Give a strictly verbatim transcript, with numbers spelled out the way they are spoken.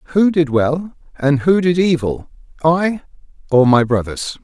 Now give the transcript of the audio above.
Who did well and who did evil, I or my brothers?